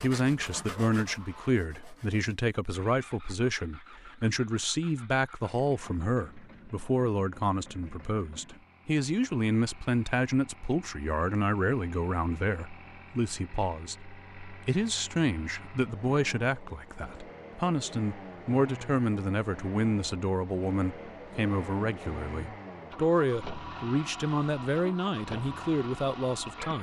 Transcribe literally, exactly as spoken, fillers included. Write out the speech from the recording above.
He was anxious that Bernard should be cleared, that he should take up his rightful position, and should receive back the hall from her, before Lord Coniston proposed. "He is usually in Miss Plantagenet's poultry yard, and I rarely go round there." Lucy paused. It is strange that the boy should act like that. Coniston, more determined than ever to win this adorable woman, came over regularly. Doria reached him on that very night, and he cleared without loss of time.